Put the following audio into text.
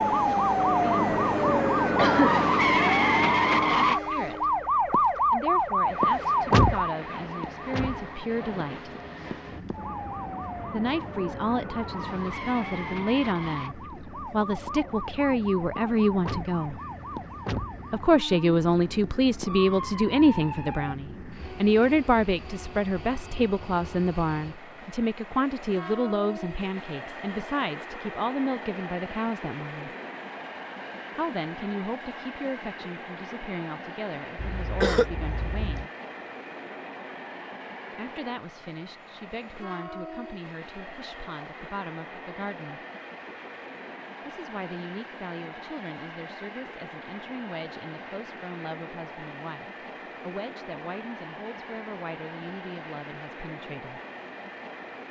spirit, and therefore is asked to be thought of as an experience of pure delight. The knife frees all it touches from the spells that have been laid on them, while the stick will carry you wherever you want to go. Of course, Shegu was only too pleased to be able to do anything for the brownie, and he ordered Barbaik to spread her best tablecloths in the barn, and to make a quantity of little loaves and pancakes, and besides, to keep all the milk given by the cows that morning. How then can you hope to keep your affection from disappearing altogether until his orders begun to wane? After that was finished, she begged Huan to accompany her to a fish pond at the bottom of the garden. This is why the unique value of children is their service as an entering wedge in the close-grown love of husband and wife, a wedge that widens and holds forever wider the unity of love it has penetrated.